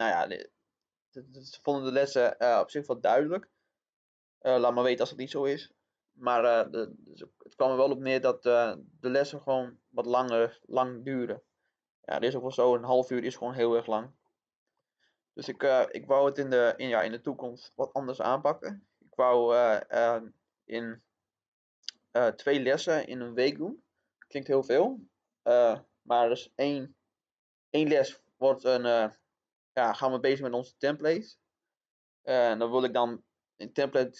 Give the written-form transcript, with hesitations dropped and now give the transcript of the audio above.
vonden de lessen op zich wel duidelijk. Laat maar weten als het niet zo is. Maar het kwam er wel op neer dat de lessen gewoon wat lang duren. Ja, dat is ook wel zo. Een half uur is gewoon heel erg lang. Dus ik wou het in de toekomst wat anders aanpakken. Ik wou in 2 lessen in een week doen. Klinkt heel veel. Maar dus één les wordt gaan we bezig met onze templates. En dan wil ik dan in template